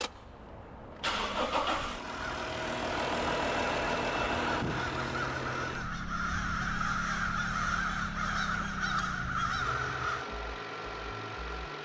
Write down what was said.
(no speech)